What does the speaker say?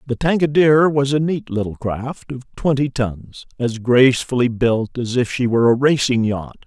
The Tankadere was a neat little craft of 20 tons, as gracefully built as if she were a racing yacht.